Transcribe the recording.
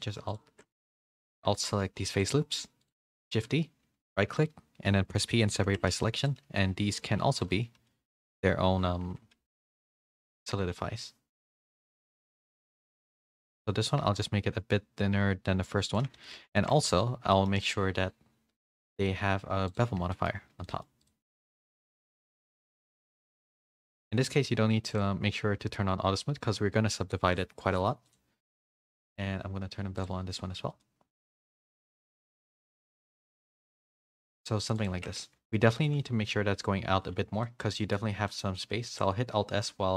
just alt select these face loops, Shift D, right click, and then press P and separate by selection. And these can also be their own solidifies. So this one, I'll just make it a bit thinner than the first one. And also, I'll make sure that they have a bevel modifier on top. In this case, you don't need to make sure to turn on auto smooth because we're going to subdivide it quite a lot. And I'm going to turn on bevel on this one as well. So something like this. We definitely need to make sure that's going out a bit more because you definitely have some space. So I'll hit Alt S while